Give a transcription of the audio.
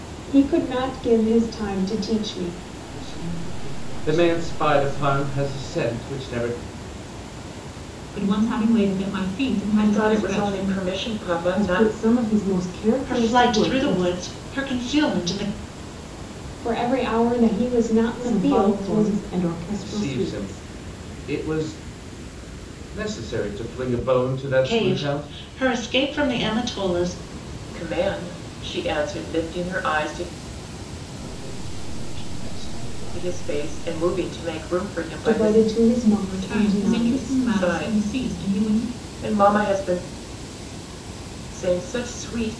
He could not give his time to teach me. The man spied upon has a scent which never... But once having waited at my feet and had thought it was all in permission, Papa, not some of his most characteristic... Her flight through the woods, her concealment in the... For every hour that he was not in the field and orchestral suites. It was necessary to fling a bone to that smooth house. Her escape from the Amatolas. Command, she answered, lifting her eyes to his face and moving to make room for him. Devoted to his mother, and Mama has been saying such sweet